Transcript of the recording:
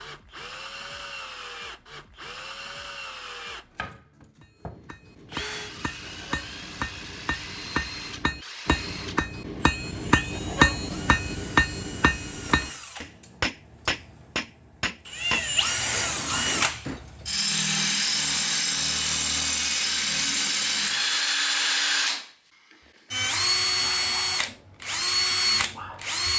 (no speech)